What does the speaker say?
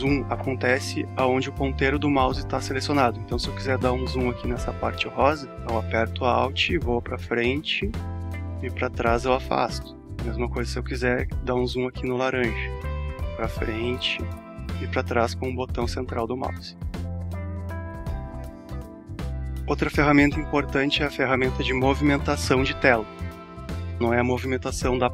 zoom acontece aonde o ponteiro do mouse está selecionado. Então se eu quiser dar um zoom aqui nessa parte rosa, eu aperto Alt e vou para frente e para trás eu afasto. Mesma coisa se eu quiser dar um zoom aqui no laranja, para frente e para trás com o botão central do mouse. Outra ferramenta importante é a ferramenta de movimentação de tela. Não é a movimentação da